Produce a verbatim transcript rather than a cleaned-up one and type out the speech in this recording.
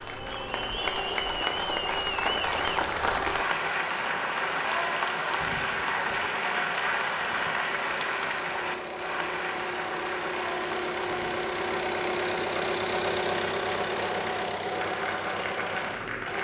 (no speech)